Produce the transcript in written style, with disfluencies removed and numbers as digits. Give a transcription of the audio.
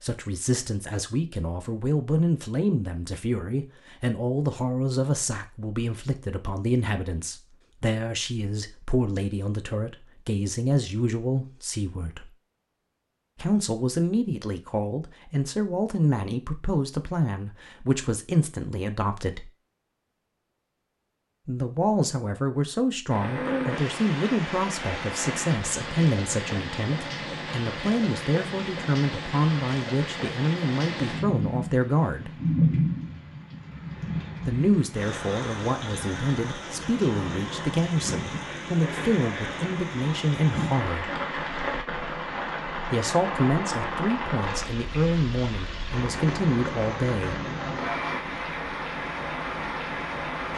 Such resistance as we can offer will but inflame them to fury, and all the horrors of a sack will be inflicted upon the inhabitants. There she is, poor lady on the turret, gazing as usual seaward." Council was immediately called, and Sir Walter Manny proposed a plan, which was instantly adopted. The walls, however, were so strong that there seemed little prospect of success attending such an attempt, and the plan was therefore determined upon by which the enemy might be thrown off their guard. The news, therefore, of what was intended speedily reached the garrison, whom it filled with indignation and horror. The assault commenced at 3 points in the early morning and was continued all day.